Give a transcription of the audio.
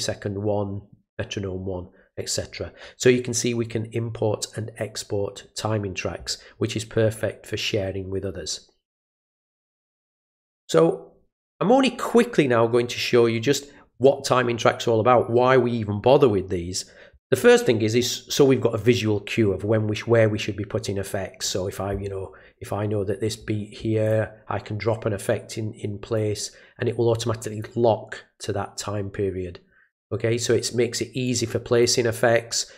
second 1, metronome 1, etc. So you can see we can import and export timing tracks, which is perfect for sharing with others. So I'm only quickly now going to show you just what timing tracks are all about, why we even bother with these. The first thing is so we've got a visual cue of where we should be putting effects. So if I know that this beat here, I can drop an effect in place and it will automatically lock to that time period. Okay, so it makes it easy for placing effects,